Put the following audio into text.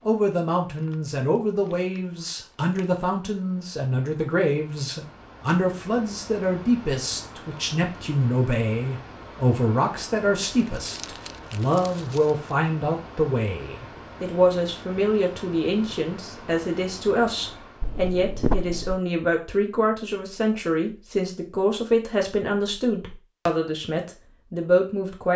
Over the mountains and over the waves, Under the fountains and under the graves, Under floods that are deepest which Neptune obey, Over rocks that are steepest, Love will find out the way." It was as familiar to the ancients as it is to us, and yet it is only about 3/4 of a century since the cause of it has been understood. Father De Smet, the boat moved quite